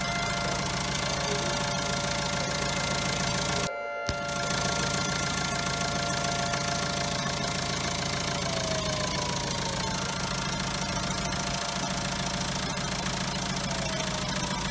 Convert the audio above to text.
(no speech)